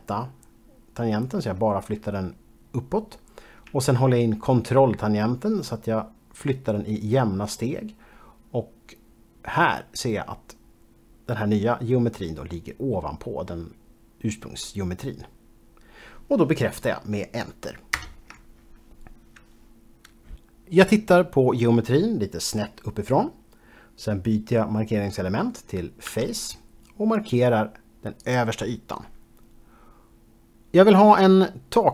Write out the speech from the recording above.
tangenten, så jag bara flyttar den uppåt. Och sen håller jag in kontrolltangenten så att jag flyttar den i jämna steg. Och här ser jag att den här nya geometrin då ligger ovanpå den ursprungsgeometrin. Och då bekräftar jag med Enter. Jag tittar på geometrin lite snett uppifrån. Sen byter jag markeringselement till Face och markerar den översta ytan. Jag vill ha en